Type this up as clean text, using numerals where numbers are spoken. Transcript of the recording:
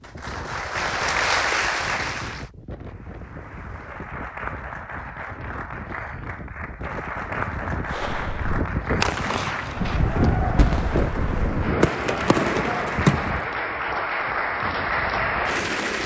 (no speech)